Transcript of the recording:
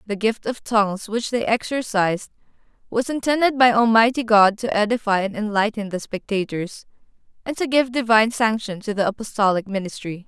The gift of tongues which they exercised was intended by Almighty God to edify and enlighten the spectators, and to give divine sanction to the apostolic ministry.